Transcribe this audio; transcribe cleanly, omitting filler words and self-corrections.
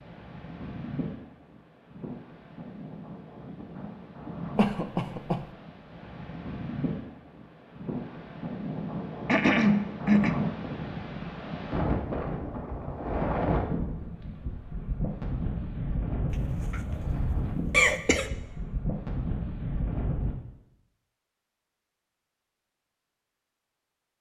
(no speech)